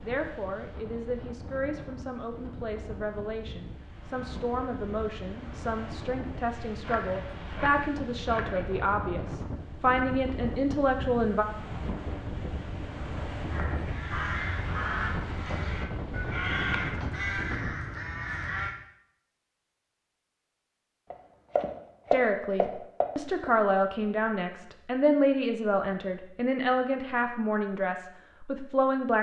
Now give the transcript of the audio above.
Therefore, it is that he scurries from some open place of revelation, some storm of emotion, some strength-testing struggle, back into the shelter of the obvious, finding it an intellectual environment. Hysterically, Mr. Carlyle came down next, and then Lady Isabel entered, in an elegant half-morning dress, with flowing black